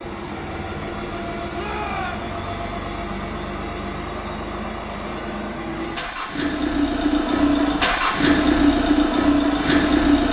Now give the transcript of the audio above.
(no speech)